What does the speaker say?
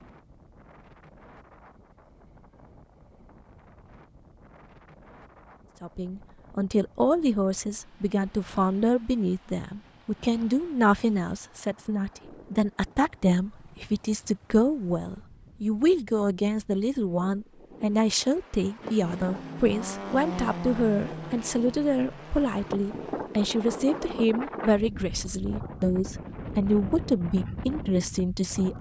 Stopping until all the horses began to founder beneath them. "We can do nothing else," said Snati. "Then attack them if it is to go well. You will go against the little one, and I shall take the other." Prince went up to her and saluted her politely, and she received him very graciously. And it would be interesting to see